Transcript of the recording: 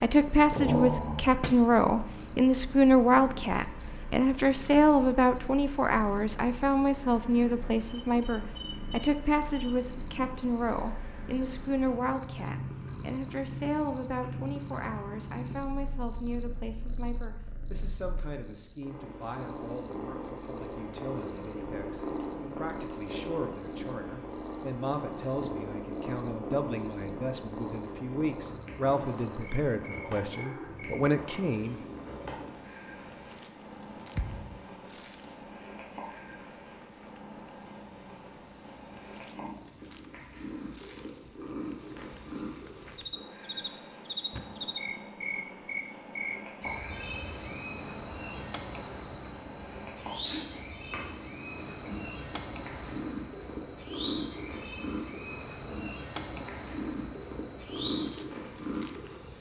I took passage with Captain Rowe in the schooner Wildcat, and after a sail of about 24 hours, I found myself near the place of my birth. I took passage with Captain Rowe in the schooner Wildcat, and after a sail of about 24 hours, I found myself near the place of my birth. This is some kind of a scheme to buy up all the works of public utility in Apex. I'm practically sure of their charter, and Moffat tells me I can count on doubling my investment within a few weeks. Ralph had been prepared for the question, but when it came,